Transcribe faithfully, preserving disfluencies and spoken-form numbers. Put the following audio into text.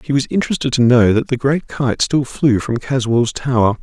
He was interested to know that the great kite still flew from Caswall's tower.